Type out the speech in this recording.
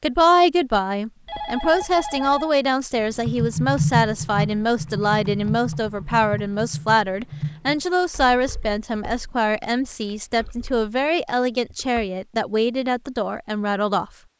Goodbye, goodbye. And protesting all the way downstairs that he was most satisfied and most delighted and most overpowered and most flattered, Angelo Cyrus Bantam, Esquire, M.C., stepped into a very elegant chariot that waited at the door, and rattled off.